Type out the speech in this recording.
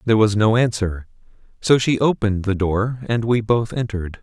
There was no answer, so she opened the door and we both entered.